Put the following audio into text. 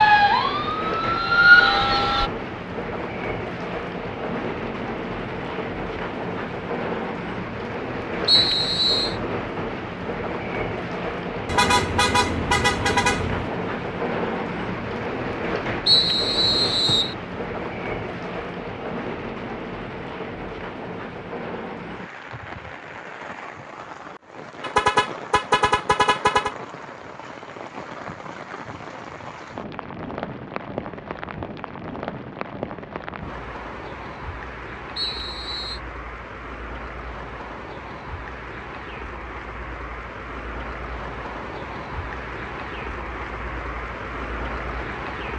(no speech)